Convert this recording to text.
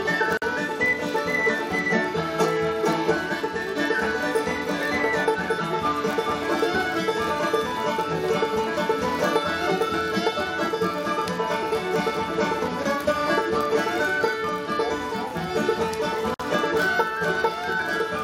(no speech)